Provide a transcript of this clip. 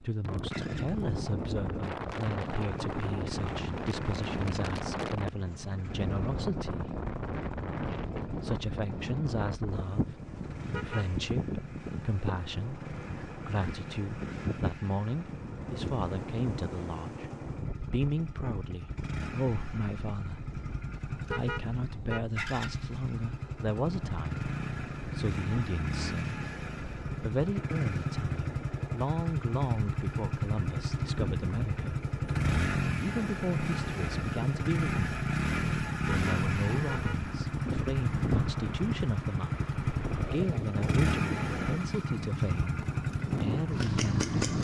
To the most careless observer, there appear to be such dispositions as benevolence and generosity, such affections as love, friendship, compassion, gratitude. That morning, his father came to the lodge, beaming proudly. "Oh, my father, I cannot bear the fast longer." There was a time, so the Indians say, a very early time, long before Columbus discovered America, even before histories began to be written, when there were no robins, the frame constitution of the mind gave an original propensity to fame, airy characters,